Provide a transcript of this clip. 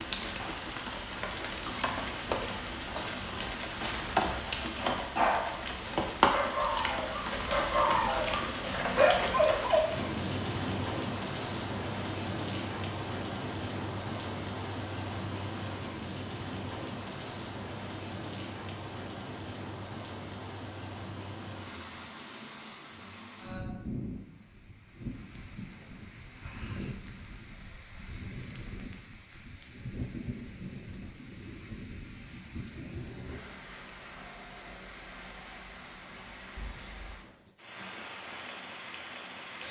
(no speech)